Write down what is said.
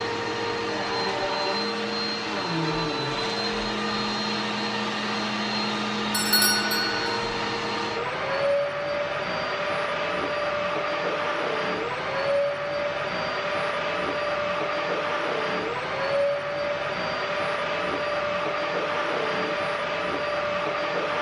(no speech)